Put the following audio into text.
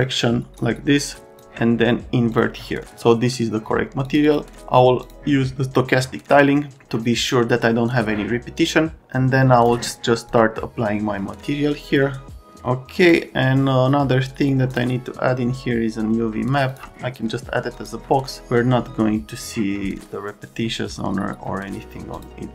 direction like this and then invert here. So this is the correct material. I will use the stochastic tiling to be sure that I don't have any repetition, and then I will just start applying my material here. Okay, and another thing that I need to add in here is an UV map. I can just add it as a box. We're not going to see the repetitions on or anything on it